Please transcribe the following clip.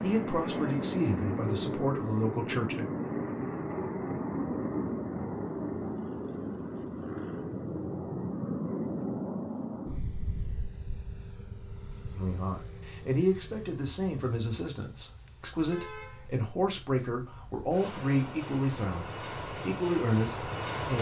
He had prospered exceedingly by the support of the local churches. And he expected the same from his assistants. Exquisite and Horsebreaker were all three equally silent, equally earnest,